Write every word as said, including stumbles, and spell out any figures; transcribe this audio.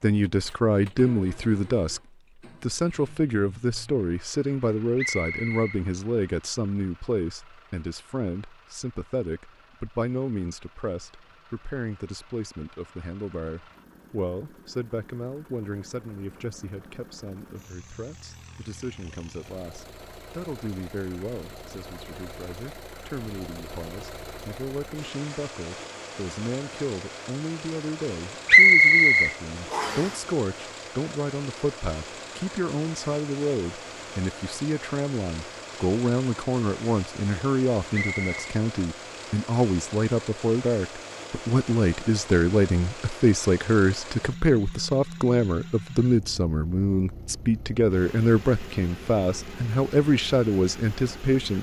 Then you descry dimly through the dusk the central figure of this story sitting by the roadside and rubbing his leg at some new place, and his friend, sympathetic, but by no means depressed, repairing the displacement of the handlebar. "Well," said Bechamel, wondering suddenly if Jessie had kept some of her threats. The decision comes at last. "That'll do me very well," says Mister Hoopdriver, terminating the pause. "Never let the machine buckle. There was a man killed only the other day. He was real buckling. Don't scorch, don't ride on the footpath. Keep your own side of the road, and if you see a tram line, go round the corner at once and hurry off into the next county, and always light up before dark." But what light is there lighting a face like hers to compare with the soft glamour of the midsummer moon? Beat together, and their breath came fast, and how every shadow was anticipation